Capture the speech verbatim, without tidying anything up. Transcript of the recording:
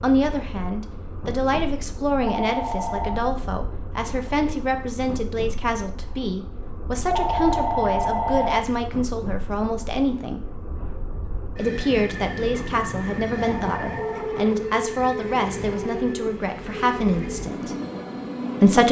On the other hand, the delight of exploring an edifice like Udolpho, as her fancy represented Blaise Castle to be, was such a counterpoise of good as might console her for almost anything. It appeared that Blaise Castle had never been thought of, and as for all the rest there was nothing to regret for half an instant. And such